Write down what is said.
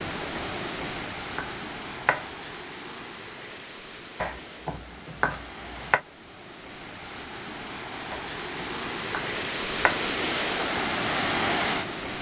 (no speech)